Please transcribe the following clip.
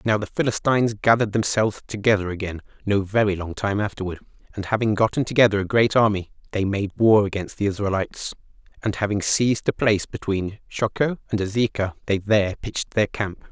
Now the Philistines gathered themselves together again no very long time afterward, and having gotten together a great army, they made war against the Israelites. And having seized the place between Shochoh and Azekah, they there pitched their camp.